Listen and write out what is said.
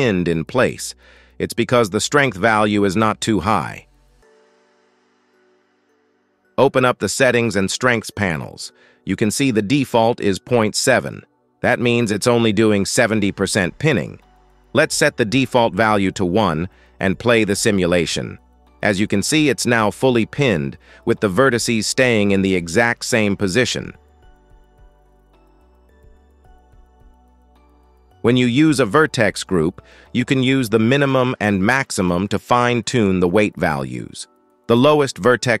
in place. It's because the strength value is not too high. Open up the Settings and Strengths panels. You can see the default is 0.7. That means it's only doing 70% pinning. Let's set the default value to 1 and play the simulation. As you can see, it's now fully pinned, with the vertices staying in the exact same position. When you use a vertex group, you can use the minimum and maximum to fine-tune the weight values. The lowest vertex